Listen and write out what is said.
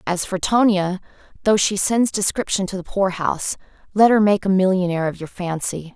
As for Tonia, though she sends description to the poorhouse, let her make a millionaire of your fancy.